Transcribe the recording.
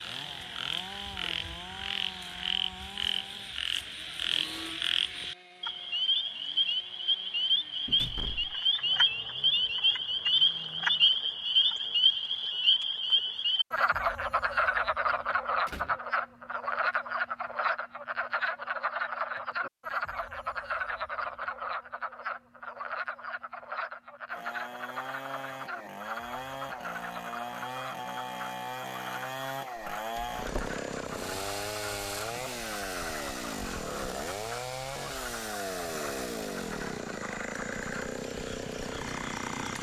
(no speech)